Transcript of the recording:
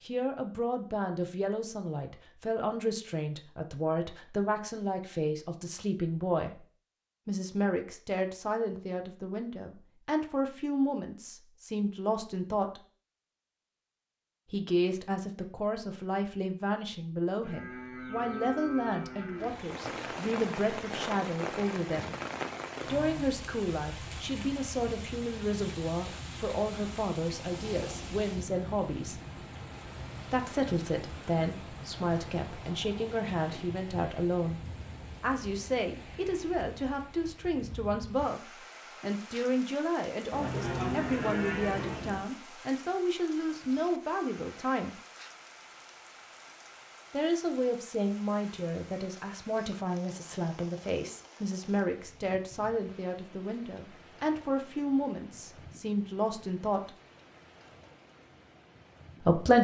Here a broad band of yellow sunlight fell unrestrained athwart the waxen-like face of the sleeping boy. Mrs. Merrick stared silently out of the window, and for a few moments seemed lost in thought. He gazed as if the course of life lay vanishing below him, while level land and waters breathed a breath of shadow over them. During her school life, she'd been a sort of human reservoir for all her father's ideas, whims, and hobbies. "That settles it, then," smiled Kep, and shaking her hand, he went out alone. "As you say, it is well to have two strings to one's bow. And during July and August, everyone will be out of town, and so we shall lose no valuable time." "There is a way of saying 'my dear' that is as mortifying as a slap in the face." Mrs. Merrick stared silently out of the window, and for a few moments seemed lost in thought.